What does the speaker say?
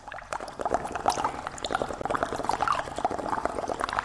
(no speech)